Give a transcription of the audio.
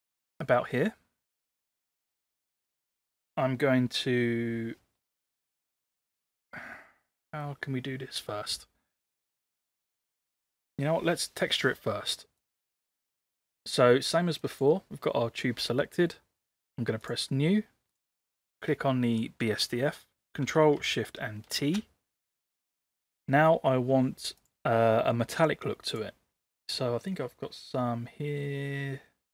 about here. I'm going to... How can we do this first? You know what, let's texture it first. So same as before, we've got our tube selected. I'm going to press new, click on the BSDF, Control, Shift and T. Now I want a metallic look to it. So I think I've got some here.